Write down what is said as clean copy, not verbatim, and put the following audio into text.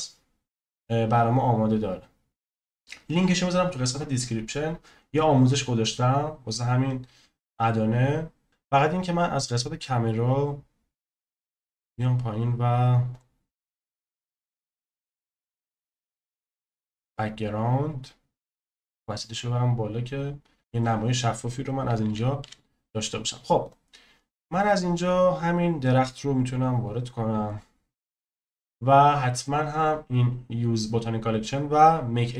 برای ما آماده داره. لینکشو میذارم تو قسمت دیسکریپشن. یه آموزش گذاشتم واسه همین ادانه. فقط این که من از قسمت کامرا میام پایین و بک‌گراند واسطش رو برم بالا که یه نمای شفافی رو من از اینجا داشته باشم. خب من از اینجا همین درخت رو میتونم وارد کنم و حتما هم این یوز بوتانی کالکشن و میک